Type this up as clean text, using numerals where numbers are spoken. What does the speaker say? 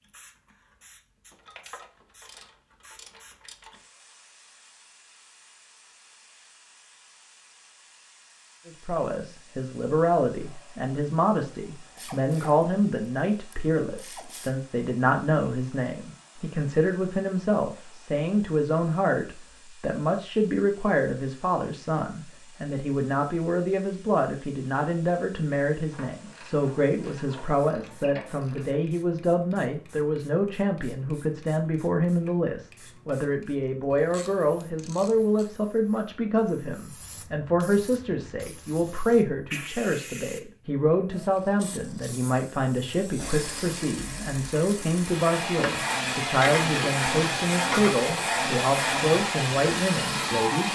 His prowess, his liberality, and his modesty, men called him the Knight Peerless, since they did not know his name. He considered within himself, saying to his own heart that much should be required of his father's son, and that he would not be worthy of his blood if he did not endeavor to merit his name. So great was his prowess that from the day he was dubbed knight there was no champion who could stand before him in the lists. Whether it be a boy or girl, his mother will have suffered much because of him, and for her sister's sake you will pray her to cherish the babe. He rode to Southampton that he might find a ship equipped for sea, and so came to Barcelona. The child was then placed in his cradle, the house clothed in white linen, ladies